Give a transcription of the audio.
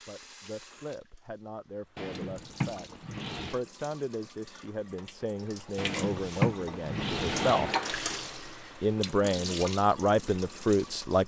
But the slip had not therefore the less effect, for it sounded as if she had been saying his name over and over again to herself. In the brain will not ripen the fruits like